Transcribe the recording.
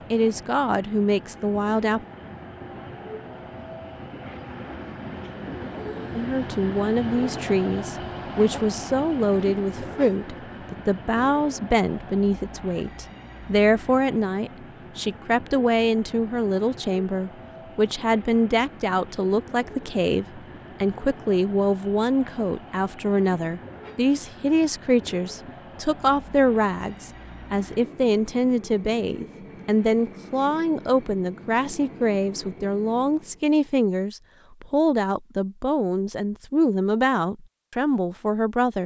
It is God who makes the wild apple her to one of these trees, which was so loaded with fruit that the boughs bent beneath its weight. Therefore at night she crept away into her little chamber, which had been decked out to look like the cave, and quickly wove one coat after another. These hideous creatures took off their rags as if they intended to bathe, and then clawing open the grassy graves with their long skinny fingers, pulled out the bones and threw them about. Tremble for her brother.